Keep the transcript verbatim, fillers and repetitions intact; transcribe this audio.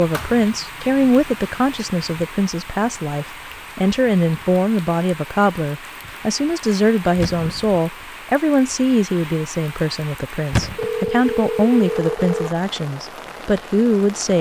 of a prince, carrying with it the consciousness of the prince's past life, enter and inform the body of a cobbler. As soon as deserted by his own soul, everyone sees he would be the same person with the prince, accountable only for the prince's actions. But who would say